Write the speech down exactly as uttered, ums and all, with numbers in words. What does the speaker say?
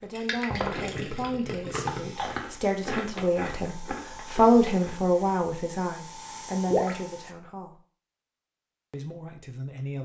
The gendarme, without replying to his salute, stared attentively at him, followed him for a while with his eyes, and then entered the town hall. He is more active than any other